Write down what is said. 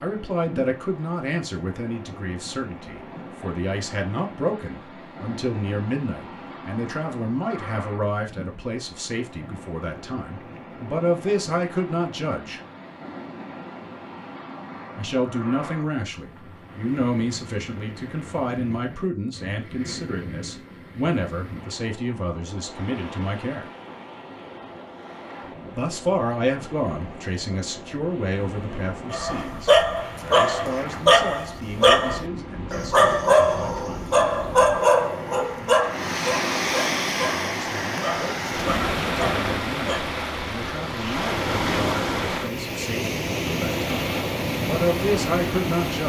I replied that I could not answer with any degree of certainty, for the ice had not broken until near midnight, and the traveler might have arrived at a place of safety before that time, but of this I could not judge. I shall do nothing rashly. You know me sufficiently to confide in my prudence and considerateness whenever the safety of others is committed to my care. Thus far I have gone, tracing a secure way over the pathless seas, the very stars themselves being witnesses and custodians of my But of this I could not judge.